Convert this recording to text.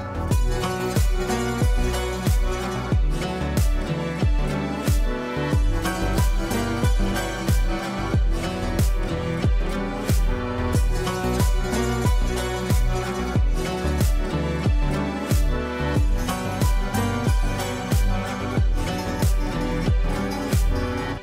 (no speech)